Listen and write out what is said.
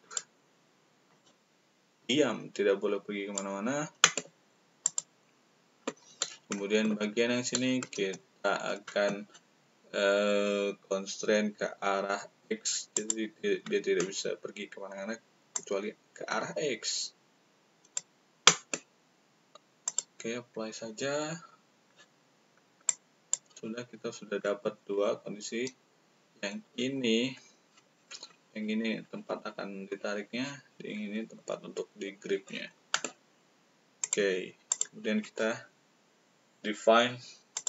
Diam, tidak boleh pergi kemana-mana. Kemudian bagian yang sini kita akan constraint ke arah X, jadi dia tidak bisa pergi kemana-mana kecuali ke arah X. Oke, apply saja. Kita sudah dapat dua kondisi. Yang ini tempat akan ditariknya, yang ini tempat untuk di gripnya. Oke, kemudian kita define